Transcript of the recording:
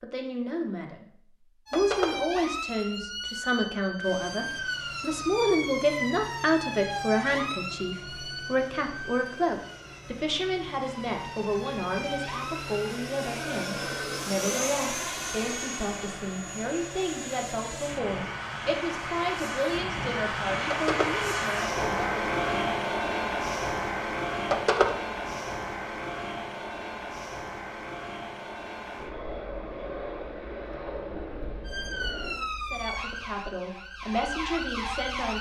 But then you know, madam, Muslim always turns to some account or other. Miss Morland will get enough out of it for a handkerchief, or a cap, or a cloak. The fisherman had his net over one arm and his cap of gold in the other hand. Nevertheless, there he felt the same very thing he had felt before. It was quite a brilliant dinner party for the minister. A messenger being sent on